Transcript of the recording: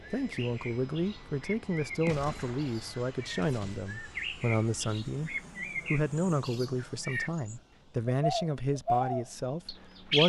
Thank you, Uncle Wiggily, for taking the stone off the leaves so I could shine on them, went on the Sunbeam, who had known Uncle Wiggily for some time. The vanishing of his body itself was